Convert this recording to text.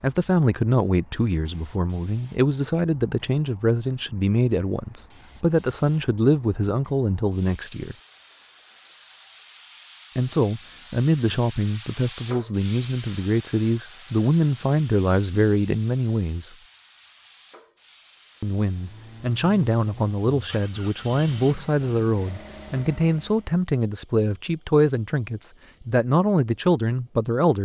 As the family could not wait 2 years before moving, it was decided that the change of residence should be made at once, but that the son should live with his uncle until the next year. And so, amid the shopping, the festivals, the amusement of the great cities, the women find their lives varied in many ways. Wind, and shine down upon the little sheds which line both sides of the road, and contain so tempting a display of cheap toys and trinkets, that not only the children, but their elders,